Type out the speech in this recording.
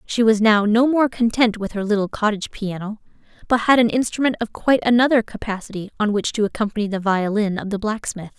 She was now no more content with her little cottage piano, but had an instrument of quite another capacity on which to accompany the violin of the blacksmith.